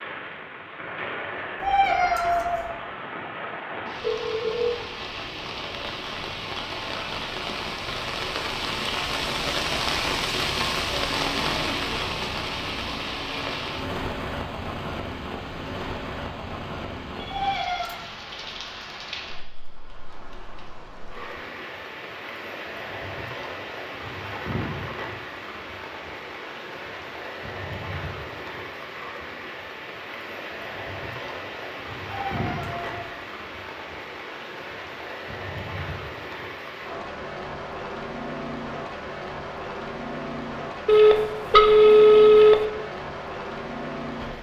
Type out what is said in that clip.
(no speech)